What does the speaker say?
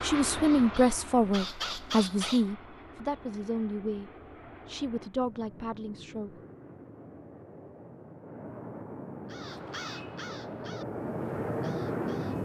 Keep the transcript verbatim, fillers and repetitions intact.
She was swimming breast forward, as was he, for that was his only way, she with a dog-like paddling stroke.